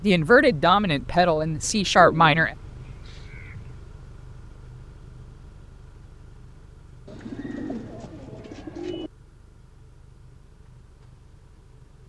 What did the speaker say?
the inverted dominant pedal in the C# minor.